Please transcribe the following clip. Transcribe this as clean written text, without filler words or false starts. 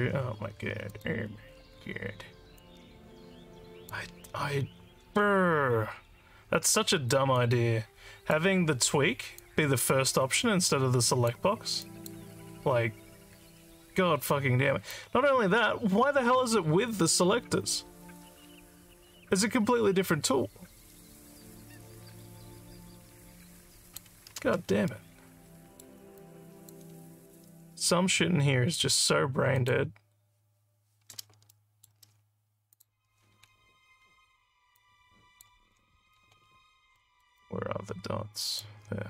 Oh my god. Oh my god. That's such a dumb idea. Having the tweak be the first option instead of the select box. Like, god fucking damn it. Not only that, why the hell is it with the selectors? It's a completely different tool. God damn it. Some shit in here is just so brain dead. Where are the dots? There.